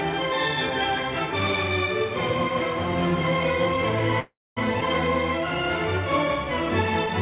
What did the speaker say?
(no speech)